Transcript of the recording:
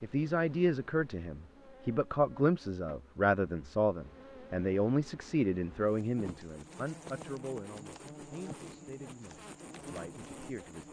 If these ideas occurred to him, he but caught glimpses of, rather than saw them, and they only succeeded in throwing him into an untouchable and almost painful state of ignorance, light which appeared to his